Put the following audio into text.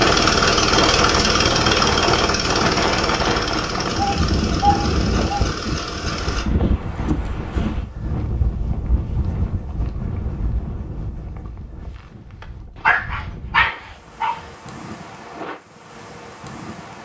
(no speech)